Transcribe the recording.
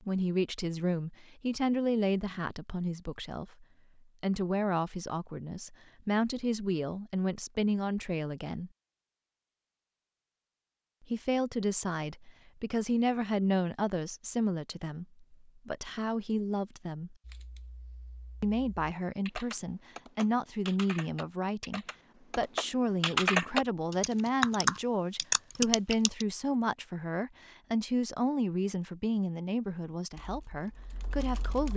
When he reached his room, he tenderly laid the hat upon his bookshelf, and to wear off his awkwardness, mounted his wheel and went spinning on trail again. He failed to decide, because he never had known others similar to them, but how he loved them. Made by her in person, and not through the medium of writing, but surely it was incredible that a man like George, who had been through so much for her, and whose only reason for being in the neighborhood was to help her, could have coldly